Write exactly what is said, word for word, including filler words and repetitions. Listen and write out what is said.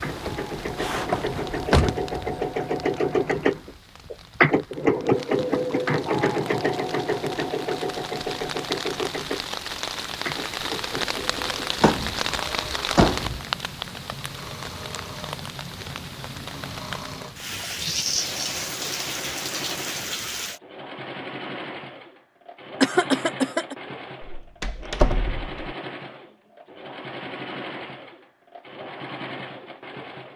(no speech)